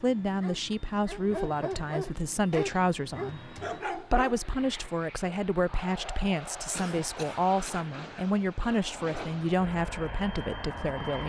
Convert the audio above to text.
slid down the sheep house roof a lot of times with his Sunday trousers on. But I was punished for it because I had to wear patched pants to Sunday school all summer, and when you're punished for a thing, you don't have to repent of it, declared Willie.